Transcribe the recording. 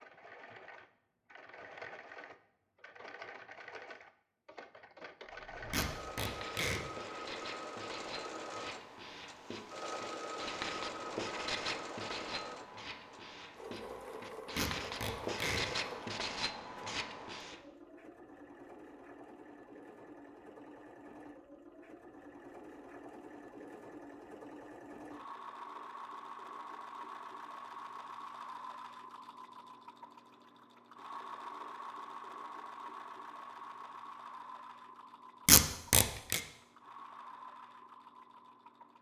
(no speech)